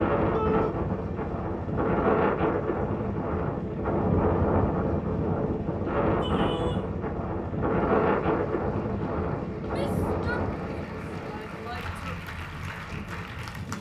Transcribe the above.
(no speech)